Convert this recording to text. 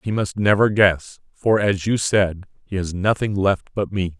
He must never guess, for as you said, he has nothing left but me.